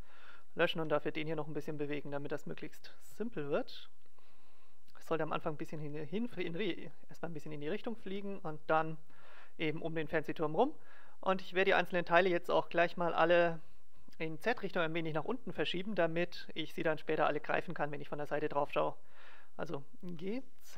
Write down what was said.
löschen und dafür den hier noch ein bisschen bewegen, damit das möglichst simpel wird. Es sollte am Anfang ein bisschen erstmal ein bisschen in die Richtung fliegen und dann eben um den Fancy-Turm rum. Und ich werde die einzelnen Teile jetzt auch gleich mal alle in Z-Richtung ein wenig nach unten verschieben, damit ich sie dann später alle greifen kann, wenn ich von der Seite drauf schaue. Also G,